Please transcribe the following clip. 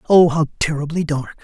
Oh, how terribly dark.